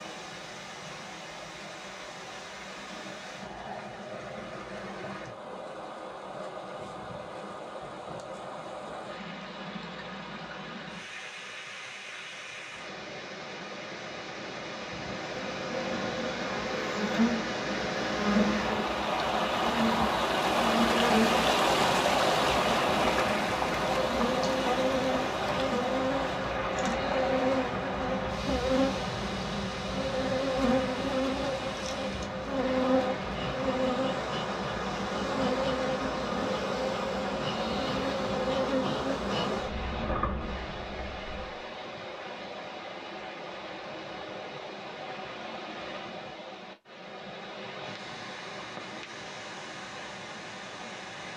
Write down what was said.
(no speech)